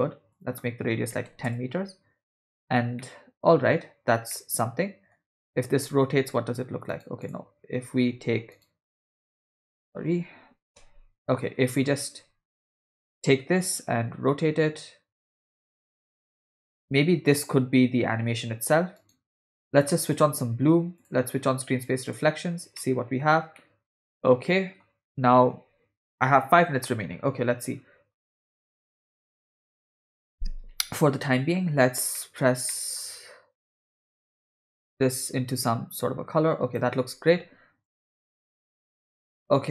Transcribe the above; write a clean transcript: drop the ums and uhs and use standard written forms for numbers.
Good. Let's make the radius like 10 meters. And all right, that's something. If this rotates, what does it look like? Okay, no. If we take, if we just take this and rotate it, maybe this could be the animation itself. Let's just switch on some bloom. Let's switch on screen space reflections, see what we have. Okay, now I have 5 minutes remaining. Okay, let's see. For the time being, let's press this into some sort of a color. Okay, that looks great. Okay,